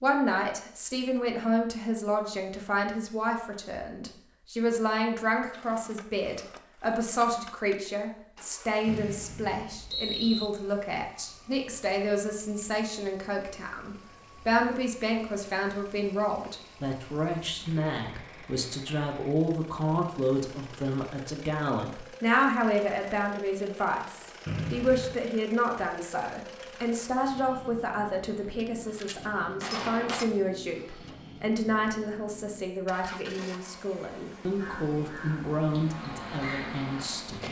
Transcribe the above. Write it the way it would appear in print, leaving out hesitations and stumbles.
One night, Stephen went home to his lodging to find his wife returned. She was lying drunk across his bed, a besotted creature, stained and splashed, and evil to look at. Next day there was a sensation in Coketown. Bounderby's bank was found to have been robbed. That wretched nag was to drag all the cartload of them at a gallop. Now, however, at Bounderby's advice, he wished that he had not done so, and started off with the other to the Pegasus's Arms to find Seigneur Jupe, and deny to little Sissy the right of any more schooling. Cold and groaned at every instant.